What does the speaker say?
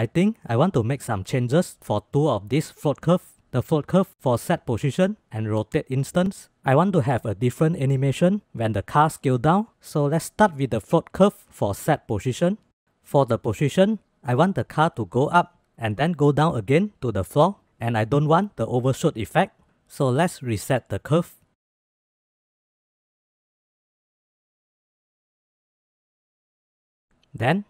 I think I want to make some changes for 2 of these float curve. The float curve for set position and rotate instance. I want to have a different animation when the car scale down. So let's start with the float curve for set position. For the position, I want the car to go up and then go down again to the floor. And I don't want the overshoot effect. So let's reset the curve. Then